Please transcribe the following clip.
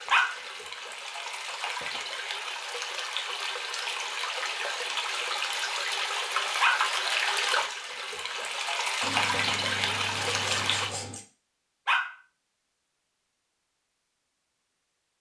(no speech)